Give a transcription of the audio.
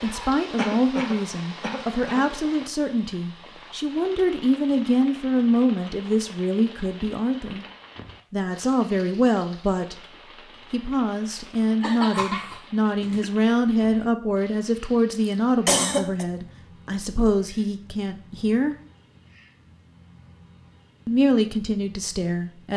In spite of all her reason, of her absolute certainty, she wondered even again for a moment if this really could be Arthur. "That's all very well, but—" He paused and nodded, nodding his round head upward as if towards the inaudible overhead. "I suppose he can't hear?" Merely continued to stare